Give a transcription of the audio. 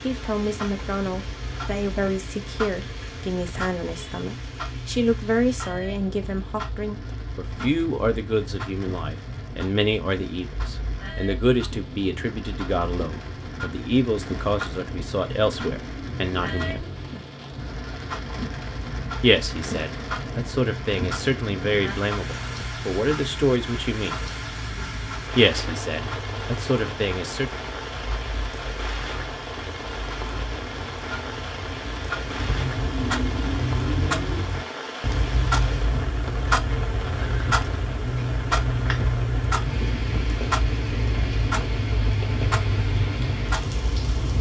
Keith told Mrs. McDonald that you're very sick here, giving his hand on his stomach. She looked very sorry and gave him hot drink. For few are the goods of human life, and many are the evils. And the good is to be attributed to God alone, but the evils, the causes, are to be sought elsewhere, and not in Him. Yes, he said, that sort of thing is certainly very blamable. But what are the stories which you mean? Yes, he said, that sort of thing is certainly...